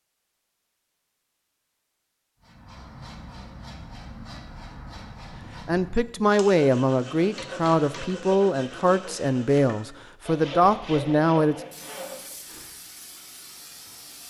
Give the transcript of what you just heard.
and picked my way among a great crowd of people and carts and bales, for the dock was now at its